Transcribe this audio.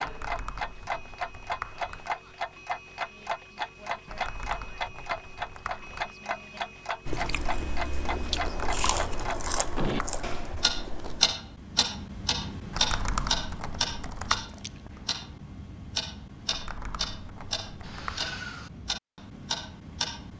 (no speech)